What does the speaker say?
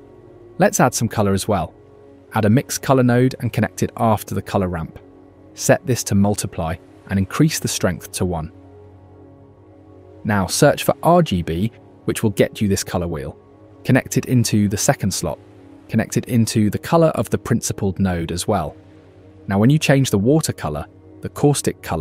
Let's add some color as well. Add a mix color node and connect it after the color ramp. Set this to multiply and increase the strength to 1. Now search for RGB, which will get you this color wheel. Connect it into the second slot. Connect it into the color of the principled node as well. Now when you change the watercolor, the caustic color